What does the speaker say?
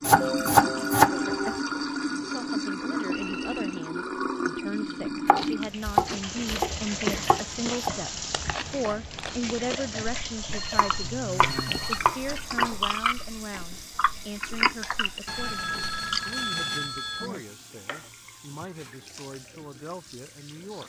saw something glitter in his other hand and turned sick. She had not indeed advanced a single step, for, in whatever direction she tried to go, the sphere turned round and round, answering her feet accordingly. If Lee had been victorious there, he might have destroyed Philadelphia and New York.